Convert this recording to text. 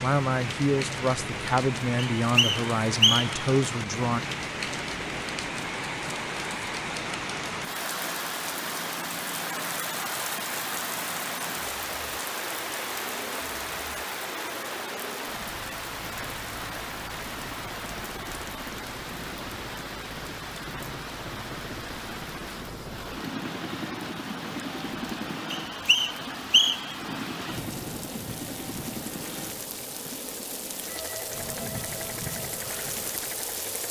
While my heels thrust the cabbage man beyond the horizon, my toes were drawn.